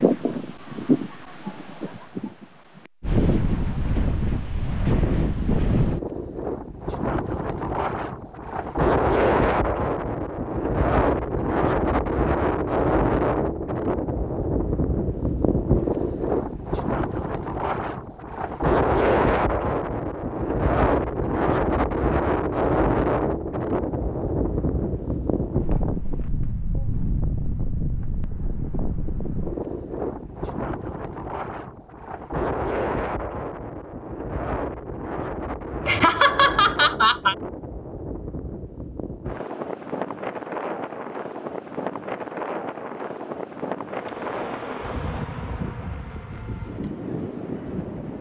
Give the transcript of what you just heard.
(no speech)